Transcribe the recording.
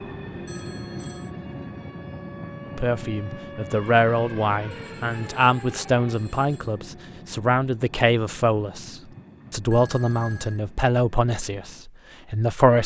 perfume of the rare old wine, and, armed with stones and pine clubs, surrounded the cave of Pholus, that dwelt on the mountain of Peloponnesus, in the forest